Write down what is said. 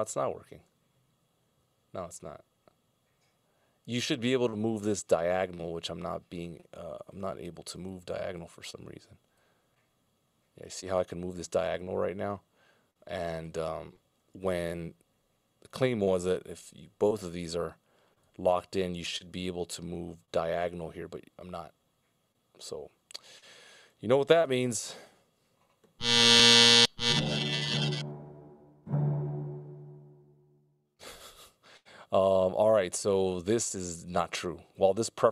It's not working. No, it's not. You should be able to move this diagonal, which I'm not able to move diagonal for some reason. Yeah, see how I can move this diagonal right now? And when the claim was that if both of these are locked in, you should be able to move diagonal here, but I'm not. So you know what that means. All right, so this is not true. While this